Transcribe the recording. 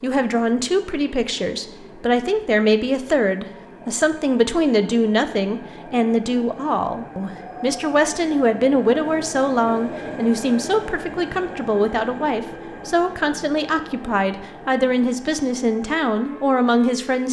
You have drawn 2 pretty pictures, but I think there may be a third, something between the do-nothing and the do-all. Mr. Weston, who had been a widower so long, and who seemed so perfectly comfortable without a wife, so constantly occupied, either in his business in town or among his friends